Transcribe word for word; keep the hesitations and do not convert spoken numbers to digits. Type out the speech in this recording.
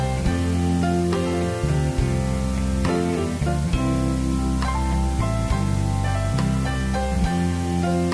(no speech)